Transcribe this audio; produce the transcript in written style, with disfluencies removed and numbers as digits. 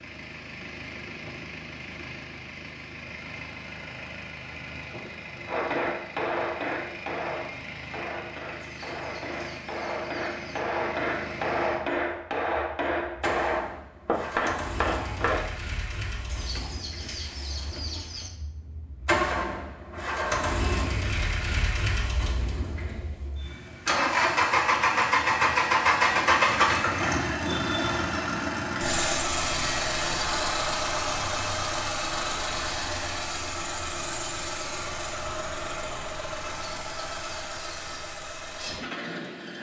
(no speech)